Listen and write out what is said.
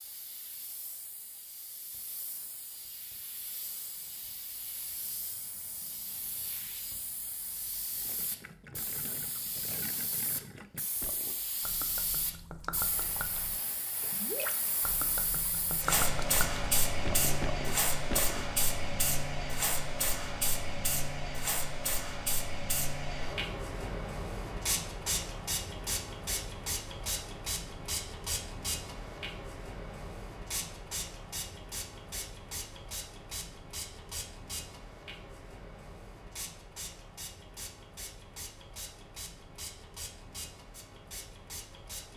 (no speech)